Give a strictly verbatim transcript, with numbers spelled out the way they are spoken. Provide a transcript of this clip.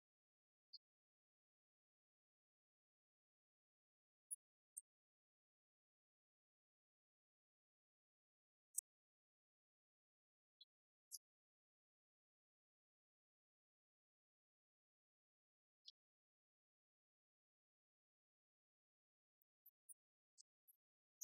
(no speech)